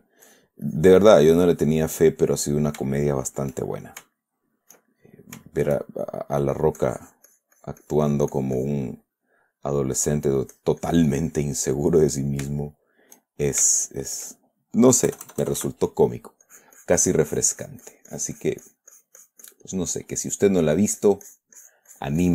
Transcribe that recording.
De verdad, yo no le tenía fe, pero ha sido una comedia bastante buena. Ver a La Roca actuando como un adolescente totalmente inseguro de sí mismo no sé, me resultó cómico, casi refrescante. Así que, pues no sé, que si usted no la ha visto, anime.